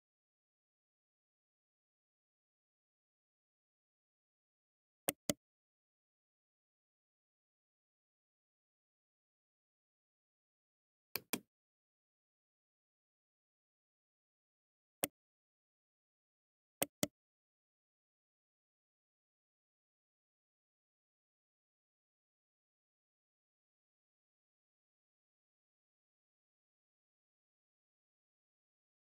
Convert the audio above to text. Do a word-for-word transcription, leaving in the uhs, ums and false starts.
(no speech)